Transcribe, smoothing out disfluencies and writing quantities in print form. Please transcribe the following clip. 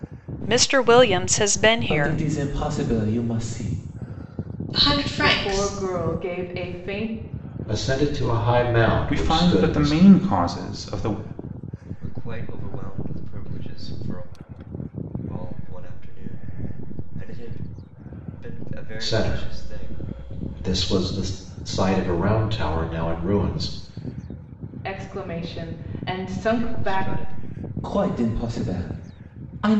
Mr. Williams has been here. But it is impossible, you must see. 100 francs. The poor girl gave a faint... Ascended to a high mount. We find that the main causes of the... We're quite overwhelmed with privileges for all one afternoon. And it had been a very precious thing. This was the site of a round tower now in ruins. Exclamation, and sunk back. Quite impossible.